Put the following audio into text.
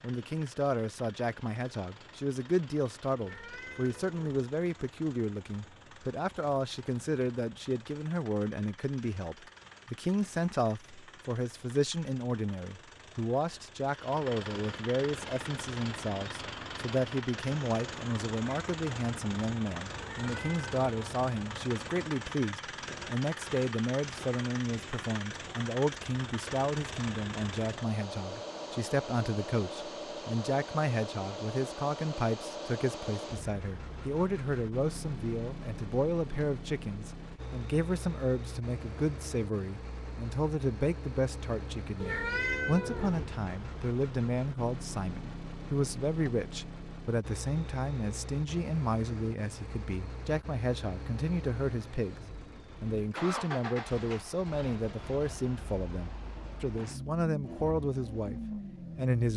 When the king's daughter saw Jack my Hedgehog, she was a good deal startled, for he certainly was very peculiar looking, but after all she considered that she had given her word and it couldn't be helped. The king sent off for his physician in ordinary, who washed Jack all over with various essences and salves, so that he became white and was a remarkably handsome young man. When the king's daughter saw him, she was greatly pleased, and next day the marriage ceremony was performed, and the old king bestowed his kingdom on Jack my Hedgehog. She stepped onto the coach, and Jack my Hedgehog, with his cock and pipes, took his place beside her. He ordered her to roast some veal and to boil a pair of chickens, and gave her some herbs to make a good savory, and told her to bake the best tart she could make. Once upon a time, there lived a man called Simon, who was very rich, but at the same time as stingy and miserly as he could be. Jack my Hedgehog continued to herd his pigs, and they increased in number till there were so many that the forest seemed full of them. After this, one of them quarreled with his wife, and in his